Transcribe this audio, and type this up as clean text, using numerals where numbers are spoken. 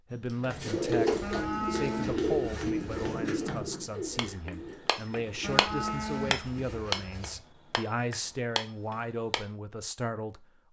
had been left intact, save for the holes made by the lion's tusks on seizing him, and lay a short distance away from the other remains, the eyes staring wide open with a startled